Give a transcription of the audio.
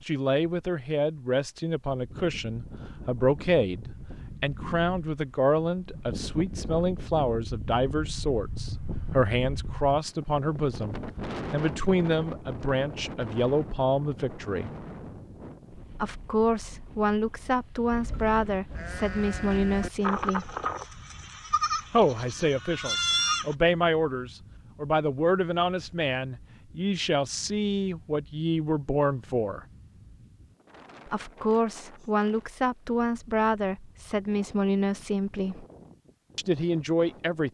She lay with her head resting upon a cushion of brocade, and crowned with a garland of sweet-smelling flowers of divers sorts, her hands crossed upon her bosom, and between them a branch of yellow palm of victory. "Of course, one looks up to one's brother," said Miss Molyneux simply. "Oh, I say, officials, obey my orders, or by the word of an honest man, ye shall see what ye were born for." "Of course, one looks up to one's brother," said Miss Molyneux simply. "Did he enjoy everything